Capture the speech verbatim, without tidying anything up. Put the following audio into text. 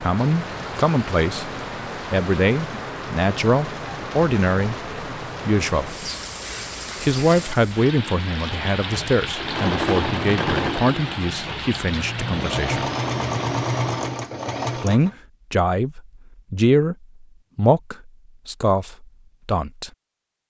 common, commonplace, everyday, natural, ordinary, usual. His wife had waiting for him at the head of the stairs, and before he gave her the parting kiss, he finished the conversation. Fling, jive, jeer, mock, scoff, taunt.